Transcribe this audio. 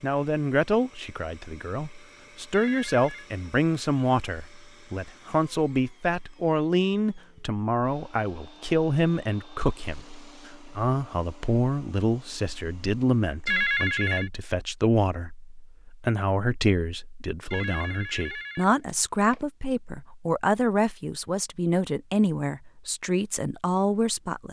"Now then, Gretel," she cried to the girl, "stir yourself and bring some water. Let Hansel be fat or lean, tomorrow I will kill him and cook him." Ah, how the poor little sister did lament when she had to fetch the water, and how her tears did flow down her cheek. Not a scrap of paper or other refuse was to be noted anywhere. Streets and all were spotless.